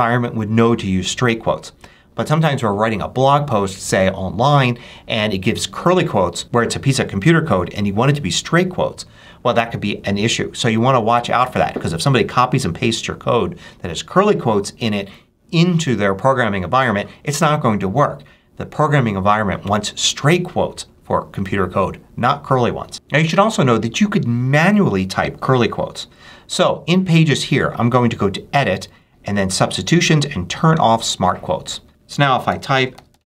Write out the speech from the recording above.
environment would know to use straight quotes. But sometimes we're writing a blog post, say online, and it gives curly quotes where it's a piece of computer code and you want it to be straight quotes. Well, that could be an issue. So you want to watch out for that because if somebody copies and pastes your code that has curly quotes in it into their programming environment, it's not going to work. The programming environment wants straight quotes for computer code, not curly ones. Now you should also know that you could manually type curly quotes. So in Pages here I'm going to go to Edit and then Substitutions and turn off Smart Quotes. So now if I type